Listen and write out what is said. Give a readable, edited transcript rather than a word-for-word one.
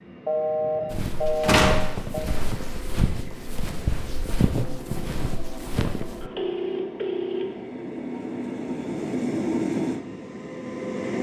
(no speech)